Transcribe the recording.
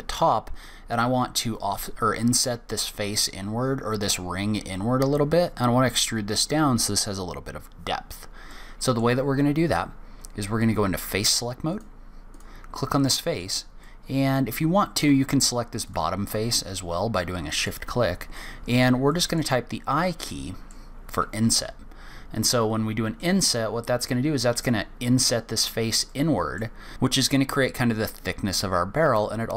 top, and I want to inset this face inward, or this ring inward a little bit, and I want to extrude this down so this has a little bit of depth. So the way that we're going to do that is we're going to go into face select mode, click on this face, and if you want to, you can select this bottom face as well by doing a shift click, and we're just going to type the I key for inset. And so when we do an inset, what that's going to do is that's going to inset this face inward, which is going to create kind of the thickness of our barrel, and it